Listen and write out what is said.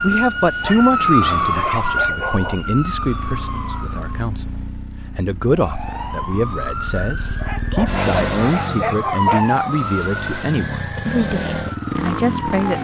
We have but too much reason to be cautious of acquainting indiscreet persons with our counsel, and a good author that we have read says, "Keep thy own secret and do not reveal it to anyone." Every day, I just pray that